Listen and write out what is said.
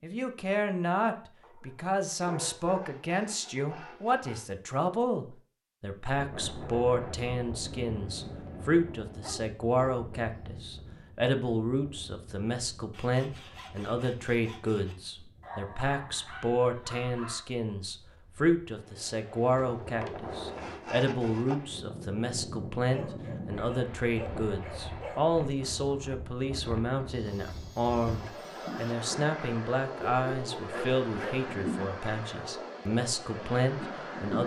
If you care not, because some spoke against you, what is the trouble? Their packs bore tanned skins, fruit of the saguaro cactus, edible roots of the mescal plant, and other trade goods. Their packs bore tanned skins, fruit of the saguaro cactus, edible roots of the mescal plant, and other trade goods. All these soldier police were mounted and armed, and their snapping black eyes were filled with hatred for Apaches, the mescal plant, and other